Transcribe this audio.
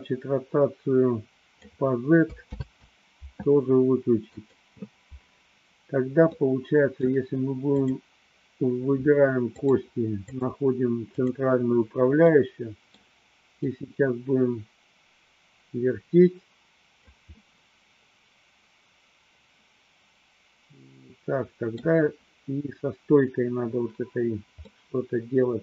Значит, ротацию по Z тоже выключить. Тогда получается, если мы выбираем кости, находим центральную управляющую, и сейчас будем вертеть. Так, тогда и со стойкой надо вот этой что-то делать.